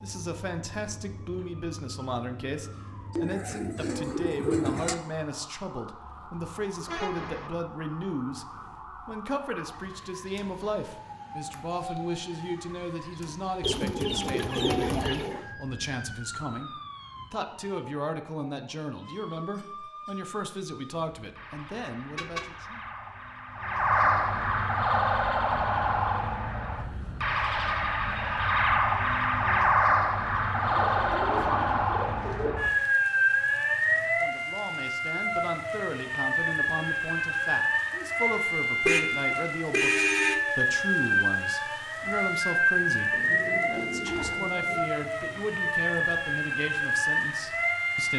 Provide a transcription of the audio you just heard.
This is a fantastic gloomy business, O modern case, an incident of today when the heart of man is troubled, when the phrase is quoted that blood renews, when comfort is preached as the aim of life. Mr. Boffin wishes you to know that he does not expect you to stay at home in the country on the chance of his coming. Thought too of your article in that journal, do you remember? On your first visit we talked of it. And then, what about your trip? But I'm thoroughly confident upon the point of fact. He's full of fervor, prayed at night, read the old books, the true ones, and wrote himself crazy. That's just what I feared, that you wouldn't care about the mitigation of sentence.